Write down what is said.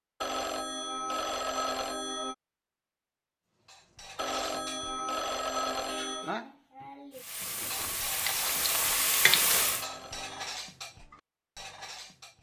(no speech)